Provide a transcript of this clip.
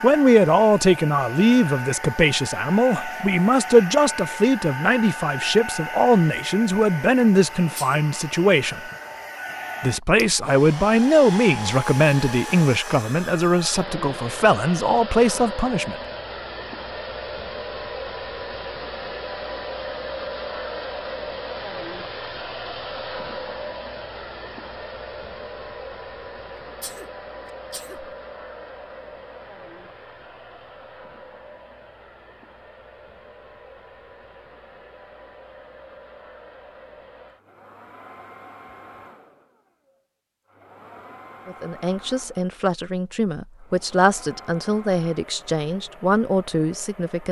When we had all taken our leave of this capacious animal, we mustered just a fleet of 95 ships of all nations who had been in this confined situation. This place I would by no means recommend to the English government as a receptacle for felons or place of punishment. With an anxious and fluttering tremor, which lasted until they had exchanged one or two significant